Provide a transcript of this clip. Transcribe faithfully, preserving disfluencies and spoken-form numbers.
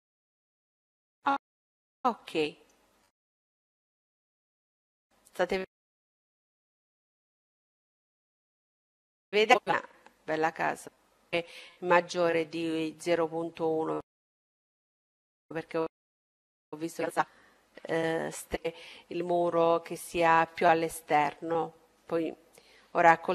Ah, ok. State vedendo una bella casa maggiore di zero virgola uno perché ho visto eh, il muro che sia più all'esterno. Poi ora col